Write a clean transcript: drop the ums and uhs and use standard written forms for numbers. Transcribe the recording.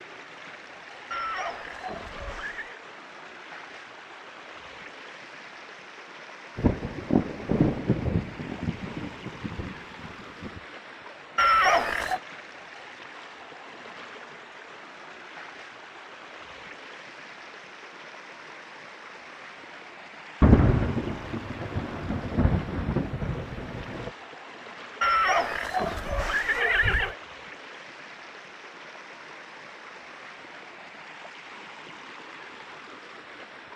(no speech)